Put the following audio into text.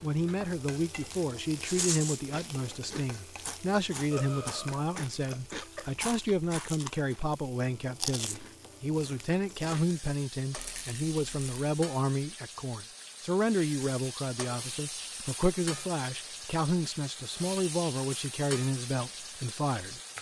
When he met her the week before, she had treated him with the utmost esteem. Now she greeted him with a smile and said, "I trust you have not come to carry Papa away in captivity." He was Lieutenant Calhoun Pennington, and he was from the rebel army at Corinth. "Surrender, you rebel!" cried the officer. For quick as a flash, Calhoun snatched a small revolver which he carried in his belt and fired.